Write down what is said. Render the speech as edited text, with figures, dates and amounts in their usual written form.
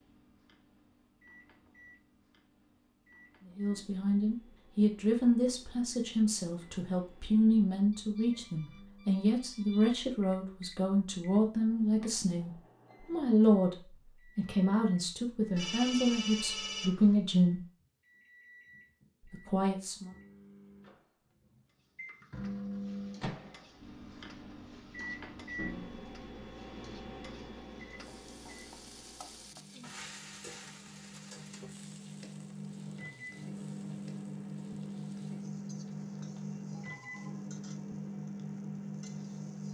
The hills behind him, he had driven this passage himself to help puny men to reach them, and yet the wretched road was going toward them like a snail. "My lord!" and came out and stood with her hands on her hips, looking at Jean. A quiet smile.